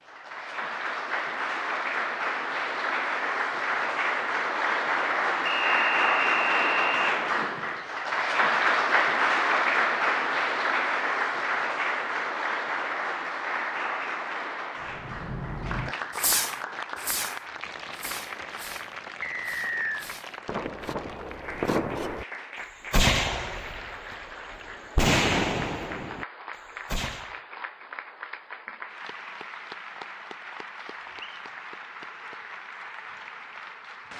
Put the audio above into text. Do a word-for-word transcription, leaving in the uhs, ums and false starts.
(no speech)